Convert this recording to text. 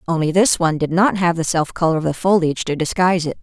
only this one did not have the self-color of the foliage to disguise it.